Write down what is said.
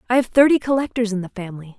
I have 30 collectors in the family.